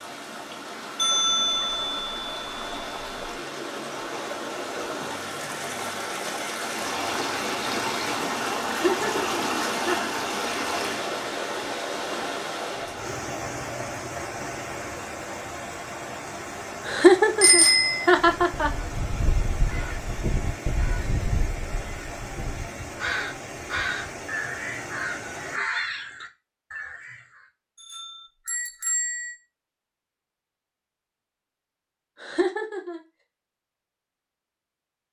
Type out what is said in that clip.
(no speech)